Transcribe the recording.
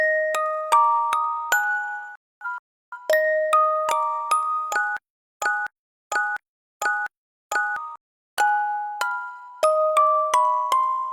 (no speech)